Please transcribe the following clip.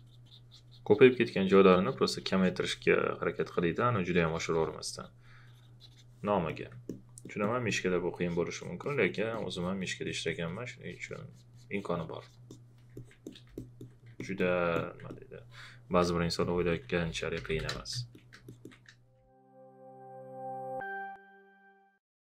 ko'payib ketgan joylarini prosta kamaytirishga harakat qilaydi, ani juda ham oshirib yubormasdan. Nomiga. Tushunaman, mishkada bu qiyin bo'lishi mumkin, lekin o'zim ham mishkada ishlaganman, shuning uchun imkoni bor. Juda, nima deydi, ba'zi bir insonlar o'ylayotganchalik qiyin emas.